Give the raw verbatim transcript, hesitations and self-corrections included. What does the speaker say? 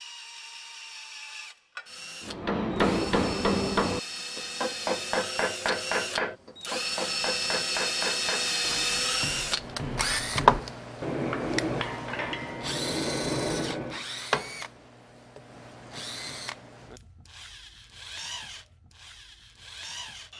(no speech)